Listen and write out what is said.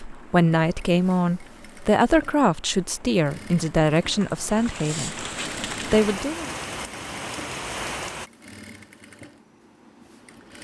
When night came on, the other craft should steer in the direction of Sandhaven. They would do it.